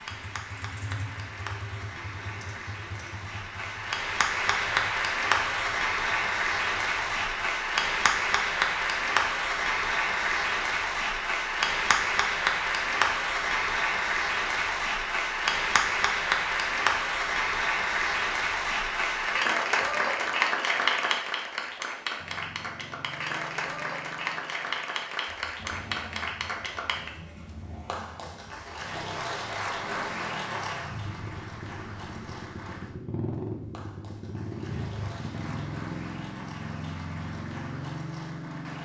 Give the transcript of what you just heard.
(no speech)